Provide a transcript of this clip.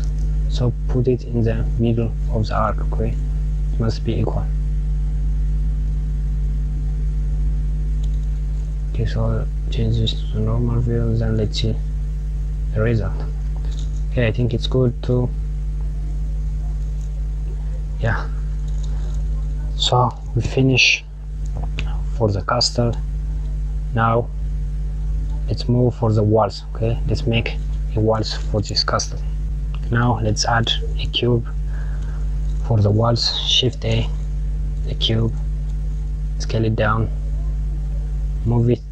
So put it in the middle of the arc, okay? It must be equal. Okay, so change this to normal view, then let's see the result. Okay, I think it's good to, yeah. So we finish for the castle. Now let's move for the walls. Okay, let's make a walls for this castle. Now let's add a cube for the walls. Shift A, the cube, scale it down, move it